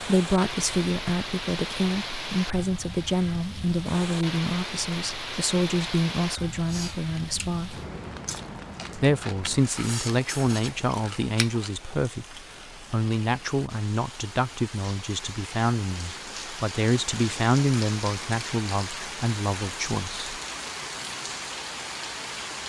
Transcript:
They brought this figure out before the king, in presence of the general and of all the leading officers, the soldiers being also drawn up around the spot. Therefore, since the intellectual nature of the angels is perfect, only natural and not deductive knowledge is to be found in them, but there is to be found in them both natural love and love of choice.